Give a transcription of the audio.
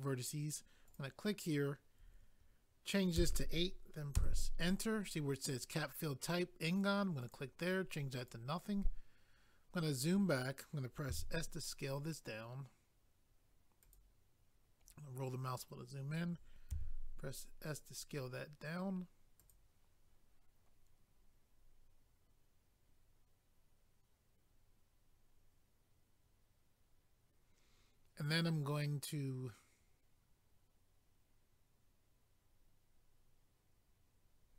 vertices. When I click here, change this to 8, then press enter. See where it says cap fill type Ingon. I'm going to click there, change that to nothing. I'm going to zoom back. I'm going to press S to scale this down. I'm going to roll the mouse wheel to zoom in. Press S to scale that down. And then I'm going to